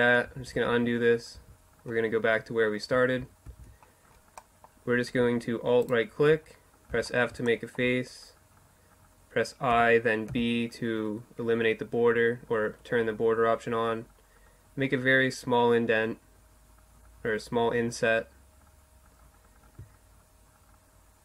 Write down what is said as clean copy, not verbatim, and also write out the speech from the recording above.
I'm just going to undo this. We're going to go back to where we started. We're just going to Alt right click, press F to make a face, press I then B to eliminate the border or turn the border option on. Make a very small indent or a small inset.